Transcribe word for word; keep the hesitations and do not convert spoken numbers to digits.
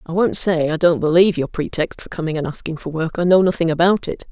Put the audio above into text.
I won't say I don't believe your pretext for coming and asking for work. I know nothing about it.